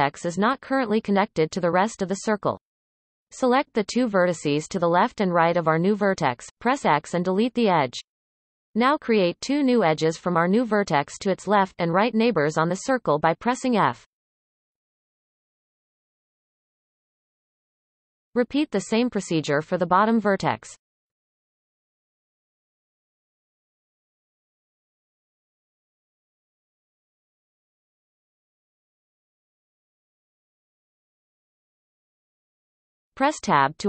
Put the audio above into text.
X is not currently connected to the rest of the circle. Select the 2 vertices to the left and right of our new vertex, press X and delete the edge. Now create 2 new edges from our new vertex to its left and right neighbors on the circle by pressing F. Repeat the same procedure for the bottom vertex. Press Tab to